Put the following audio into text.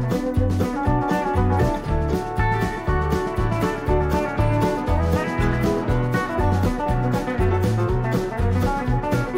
(no speech)